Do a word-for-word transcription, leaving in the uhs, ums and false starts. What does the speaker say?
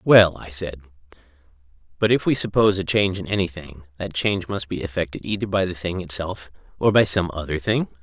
"Well," I said, "but if we suppose a change in anything, that change must be effected either by the thing itself or by some other thing?"